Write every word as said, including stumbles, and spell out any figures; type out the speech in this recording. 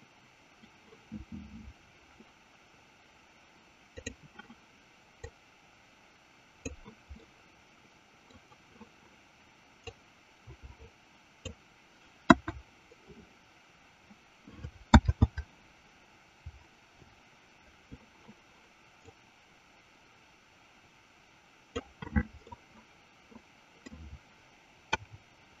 (no speech)